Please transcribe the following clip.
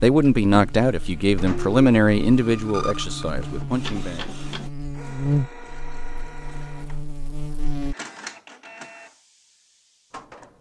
They wouldn't be knocked out if you gave them preliminary individual exercise with punching bags.